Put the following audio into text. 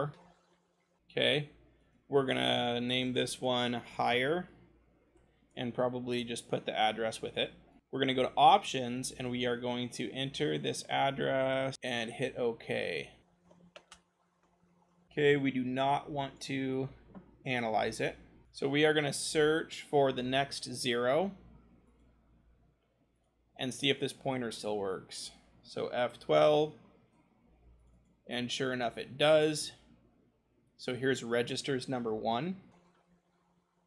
Okay, we're gonna name this one higher and probably just put the address with it. We're gonna go to options and we are going to enter this address and hit OK. Okay, we do not want to analyze it. So we are gonna search for the next 0 and see if this pointer still works. So F12, and sure enough it does. So here's registers number 1.